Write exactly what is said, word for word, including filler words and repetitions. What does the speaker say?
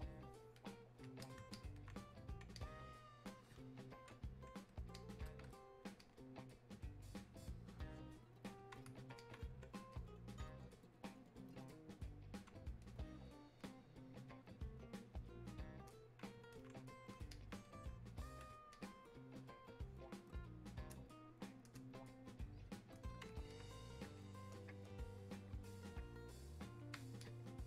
(no speech)